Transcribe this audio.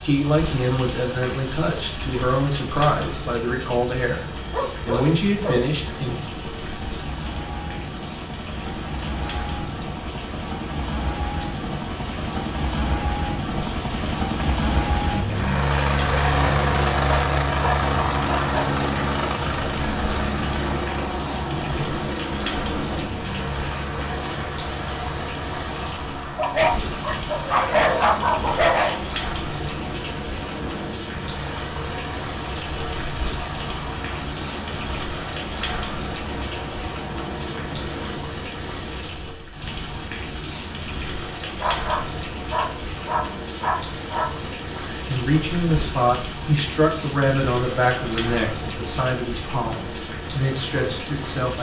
She, like him, was evidently touched, to her own surprise, by the recalled air. And when she had finished, reaching the spot, he struck the rabbit on the back of the neck with the side of his palm, and it stretched itself